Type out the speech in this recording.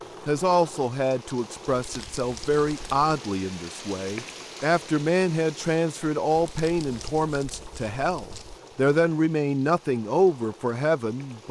has also had to express itself very oddly in this way. After man had transferred all pain and torments to hell, there then remained nothing over for heaven